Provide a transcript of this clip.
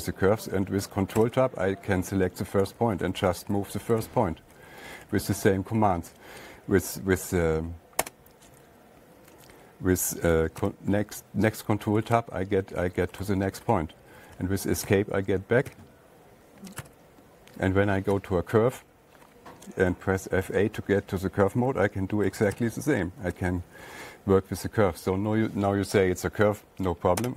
the curves, and with Control Tab I can select the first point and just move the first point with the same commands. With next Control Tab I get to the next point, and with Escape I get back. And when I go to a curve and press F8 to get to the curve mode, I can do exactly the same. I can work with the curve. So now you say it's a curve, no problem.